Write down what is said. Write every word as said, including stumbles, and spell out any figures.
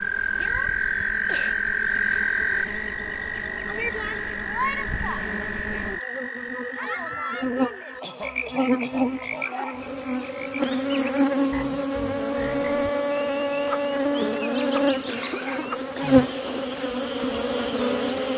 Zero? Come here, John. Right up top. Oh my goodness.